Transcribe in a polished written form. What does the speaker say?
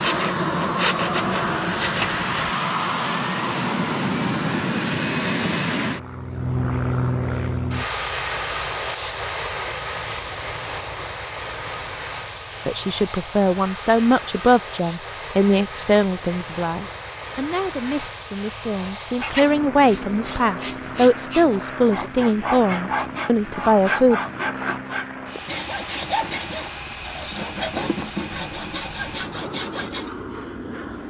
But she should prefer one so much above Jem in the external things of life. And now the mists and the storms seemed clearing away from his path, though it still was full of stinging thorns, only to buy her food.